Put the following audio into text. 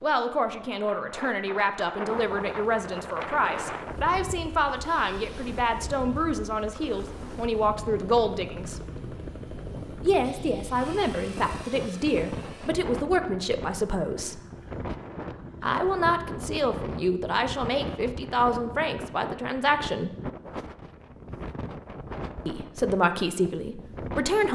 Well, of course you can't order eternity wrapped up and delivered at your residence for a price, but I have seen Father Time get pretty bad stone bruises on his heels when he walks through the gold diggings. Yes, I remember, in fact, that it was dear, but it was the workmanship, I suppose. I will not conceal from you that I shall make 50,000 francs by the transaction, said the Marquis eagerly. Return